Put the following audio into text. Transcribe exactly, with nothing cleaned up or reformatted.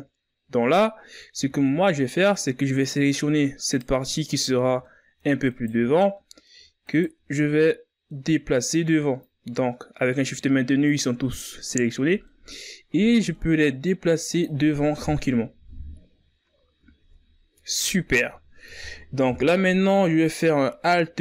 Donc là, ce que moi je vais faire, c'est que je vais sélectionner cette partie qui sera un peu plus devant, que je vais déplacer devant. Donc avec un shift maintenu, ils sont tous sélectionnés et je peux les déplacer devant tranquillement. Super. Donc là maintenant, je vais faire un alt